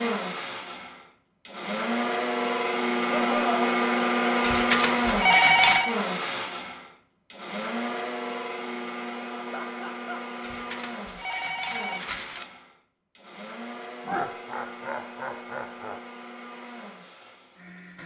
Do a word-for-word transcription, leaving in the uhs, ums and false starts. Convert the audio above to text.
(no speech)